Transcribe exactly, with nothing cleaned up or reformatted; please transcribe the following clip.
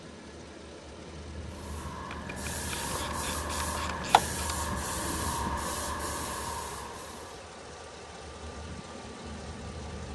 (no speech)